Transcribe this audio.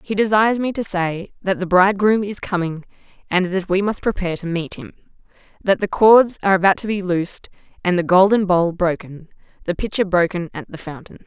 He desires me to say that the bridegroom is coming, and that we must prepare to meet him, that the cords are about to be loosed, and the golden bowl broken, the pitcher broken at the fountain.